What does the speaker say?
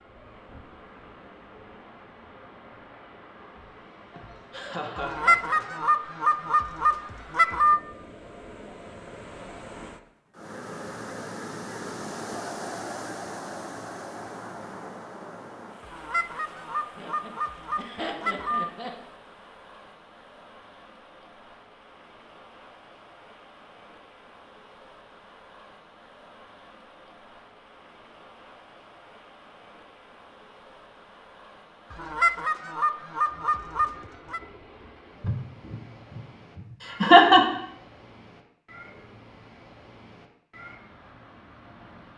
(no speech)